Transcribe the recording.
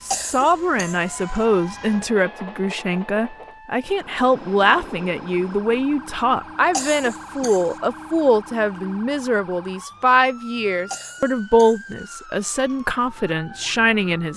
Sovereign, I suppose, interrupted Grushenka. I can't help laughing at you, the way you talk. I've been a fool to have been miserable these 5 years. A sort of boldness, a sudden confidence shining in his